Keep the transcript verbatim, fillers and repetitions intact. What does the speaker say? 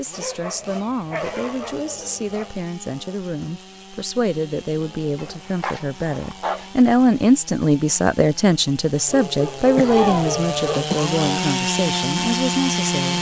This distressed them all, but they rejoiced to see their parents enter the room, persuaded that they would be able to comfort her better, and Ellen instantly besought their attention to the subject by relating as much of the foregoing conversation as was necessary.